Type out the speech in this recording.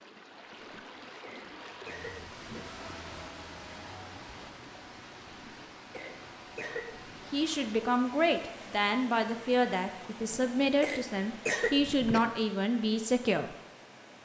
He should become great, then by the fear that, if he submitted to sin, he should not even be secure.